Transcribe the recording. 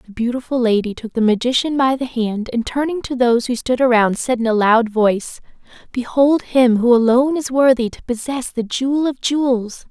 The beautiful lady took the magician by the hand and, turning to those who stood around, said in a loud voice, "Behold him who alone is worthy to possess the jewel of jewels."